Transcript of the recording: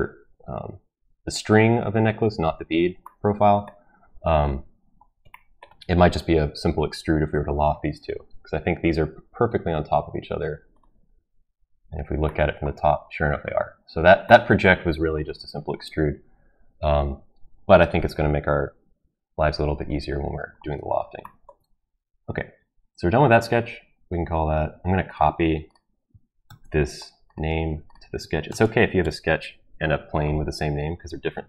the string of the necklace, not the bead profile. It might just be a simple extrude if we were to loft these two, because I think these are perfectly on top of each other. And if we look at it from the top, sure enough they are. So that project was really just a simple extrude. But I think it's going to make our lives a little bit easier when we're doing the lofting. Okay, so we're done with that sketch. We can call that, I'm going to copy this name to the sketch. It's okay if you have a sketch and a plane with the same name because they're different